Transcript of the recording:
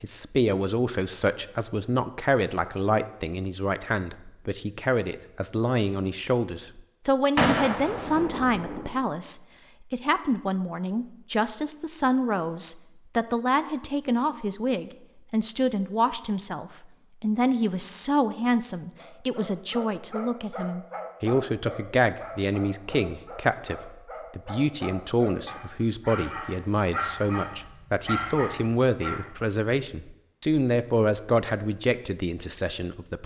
His spear was also such as was not carried like a light thing in his right hand, but he carried it as lying on his shoulders. So when he had been some time at the palace, it happened one morning, just as the sun rose, that the lad had taken off his wig, and stood and washed himself, and then he was so handsome it was a joy to look at him. He also took Agag, the enemy's king, captive, the beauty and tallness of whose body he admired so much, that he thought him worthy of preservation. Soon therefore as God had rejected the intercession of the